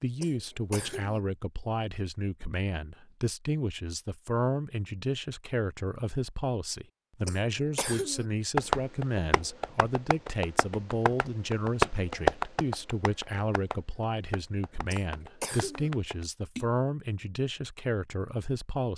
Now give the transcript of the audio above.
The use to which Alaric applied his new command distinguishes the firm and judicious character of his policy. The measures which Synesius recommends are the dictates of a bold and generous patriot. The use to which Alaric applied his new command distinguishes the firm and judicious character of his policy.